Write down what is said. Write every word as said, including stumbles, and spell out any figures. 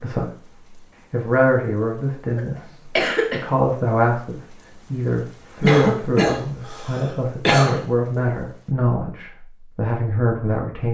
The Son. If rarity were of this dimness, the cause thou askest, either through and through, why not thus attain it, were of matter, knowledge, the having heard without retaining.